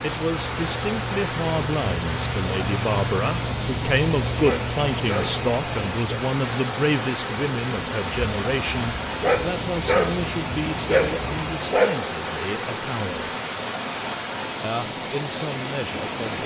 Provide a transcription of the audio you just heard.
It was distinctly hard lines for Lady Barbara, who came of good fighting stock and was one of the bravest women of her generation, that her son should be so undisguisedly a coward. In some measure